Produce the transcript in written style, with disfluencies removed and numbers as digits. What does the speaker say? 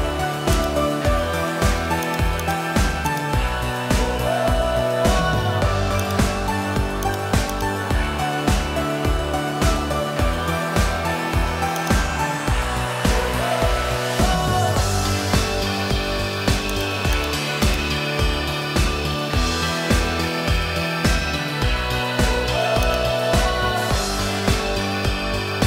(no speech)